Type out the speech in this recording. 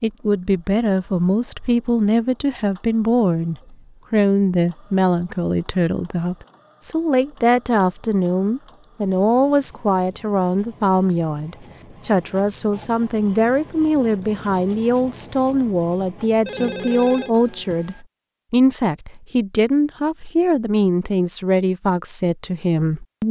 "It would be better for most people never to have been born," groaned the melancholy Turtle Dove. So late that afternoon, when all was quiet around the farmyard, Chatterer saw something very familiar behind the old stone wall at the edge of the old orchard. In fact, he didn't half hear the mean things Reddy Fox said to him.